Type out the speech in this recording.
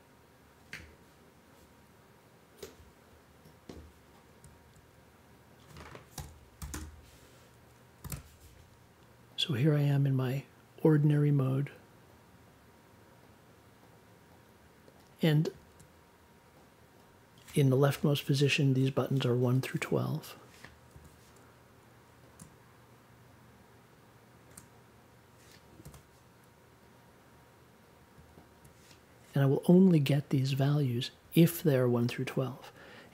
So here I am in my ordinary mode. And in the leftmost position, these buttons are 1 through 12. And I will only get these values if they're 1 through 12.